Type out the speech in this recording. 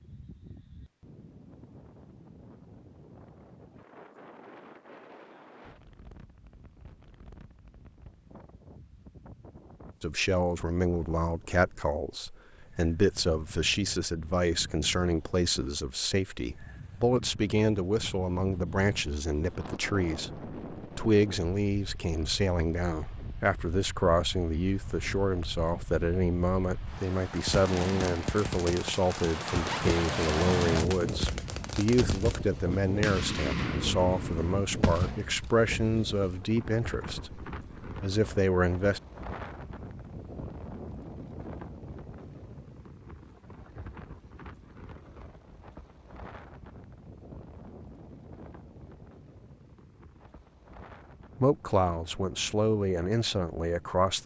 Of shells were mingled loud catcalls and bits of facetious advice concerning places of safety. Bullets began to whistle among the branches and nip at the trees. Twigs and leaves came sailing down. After this crossing, the youth assured himself that at any moment they might be suddenly and fearfully assaulted from the cave in the lowering woods. The youth looked at the men nearest him and saw, for the most part, expressions of deep interest, as if they were invested Smoke clouds went slowly and insolently across